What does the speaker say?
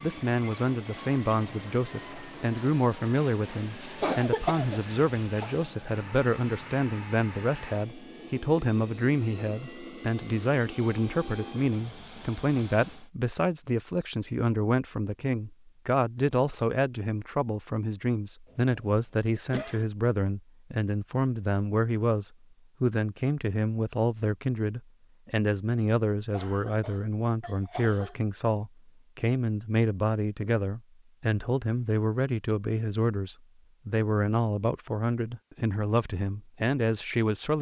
This man was under the same bonds with Joseph, and grew more familiar with him; and upon his observing that Joseph had a better understanding than the rest had, he told him of a dream he had, and desired he would interpret its meaning, complaining that, besides the afflictions he underwent from the king, God did also add to him trouble from his dreams. Then it was that he sent to his brethren, and informed them where he was, who then came to him with all their kindred, and as many others as were either in want or in fear of king Saul, came and made a body together, and told him they were ready to obey his orders. They were in all about 400, in her love to him; and as she was sorely